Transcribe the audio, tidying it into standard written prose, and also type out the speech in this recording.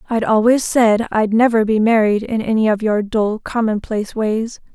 I'd always said I'd never be married in any of your dull, commonplace ways.